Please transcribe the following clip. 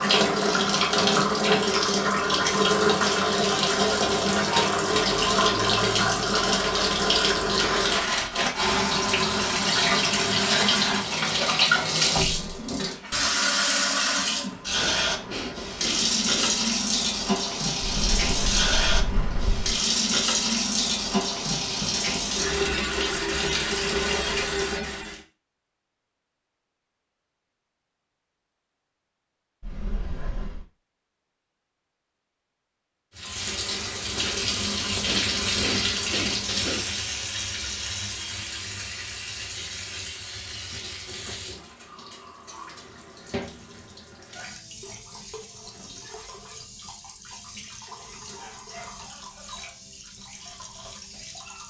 (no speech)